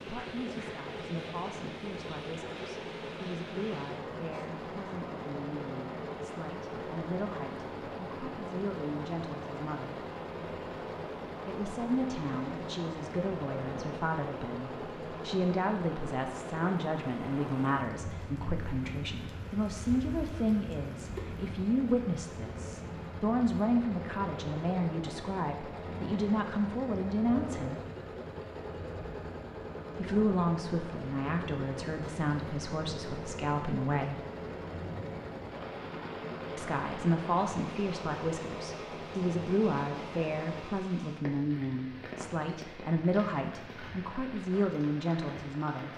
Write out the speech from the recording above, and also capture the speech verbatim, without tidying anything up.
What is his eyes in the pulse and pierced by whiskers? He was blue-eyed, fair, pleasant looking and meaning, slight and of middle height, and quite as yielding and gentle as his mother. It was said in the town that she was as good a lawyer as her father had been. She undoubtedly possessed sound judgment in legal matters and quick penetration. The most singular thing is, if you witnessed this, Thorn's running from the cottage in the manner you describe, that you did not come forward and denounce him. He flew along swiftly, and I afterwards heard the sound of his horse's hoofs galloping away. Skies and the false and fierce black whiskers. He was a blue-eyed, fair, pleasant-looking young man, slight and of middle height, and quite as yielding and gentle as his mother.